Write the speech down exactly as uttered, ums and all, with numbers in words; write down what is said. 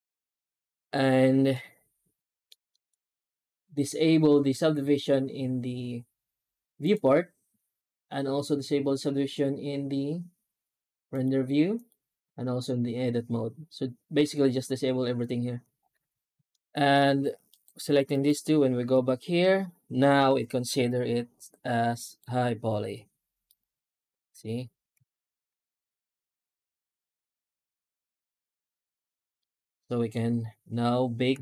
and disable the subdivision in the viewport, and also disable subdivision in the render view, and also in the edit mode. So basically just disable everything here. And selecting these two, when we go back here, now it consider it as high poly. See? So we can now bake